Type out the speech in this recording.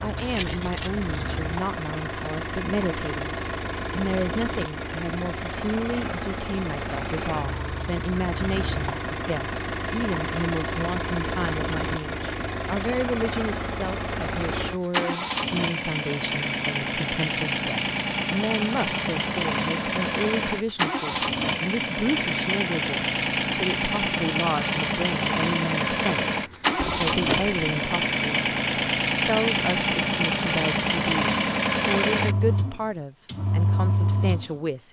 I am in my own nature not melancholic but meditative, and there is nothing I have more continually entertained myself withal than imaginations of death, even in the most wanton time of my age. Our very religion itself has no surer human foundation than the contempt of death. A man must, therefore, make an early provision for it, and this brutish negligence, could it possibly lodge in the brain of any man of sense, which I think utterly impossible, sells us its merchandise to do, for it is a good part of, and consubstantial with,